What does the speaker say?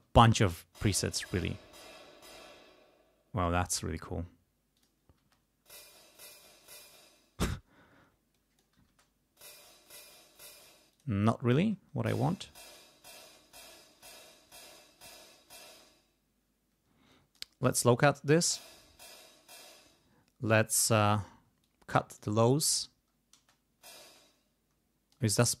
bunch of presets, really. Wow, that's really cool. Not really what I want. Let's low cut this. Let's cut the lows. Is that